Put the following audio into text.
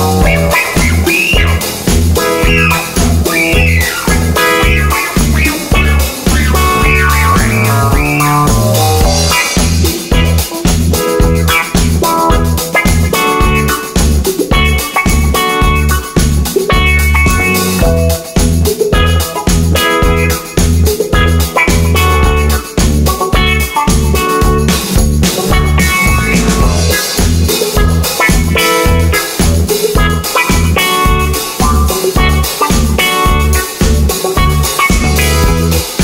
(no speech)